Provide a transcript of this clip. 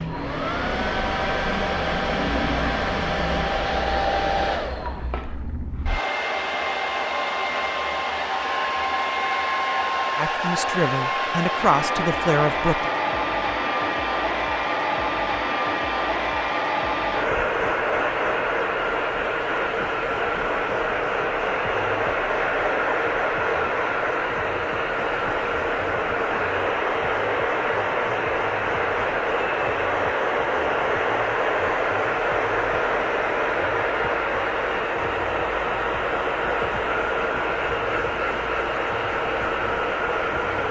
East River and across to the flare of Brooklyn.